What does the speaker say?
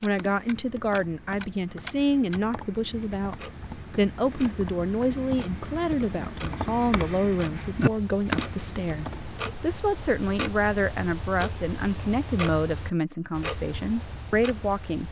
When I got into the garden, I began to sing and knock the bushes about, then opened the door noisily and clattered about in the hall and the lower rooms before going up the stair. This was certainly rather an abrupt and unconnected mode of commencing conversation. Rate of walking